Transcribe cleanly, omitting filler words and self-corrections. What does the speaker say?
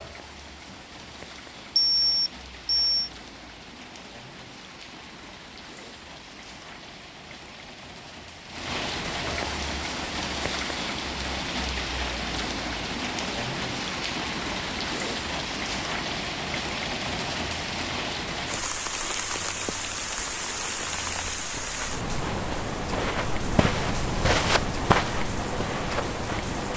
(no speech)